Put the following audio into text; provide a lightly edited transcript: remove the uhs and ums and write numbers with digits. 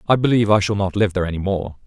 I believe I shall not live there any more.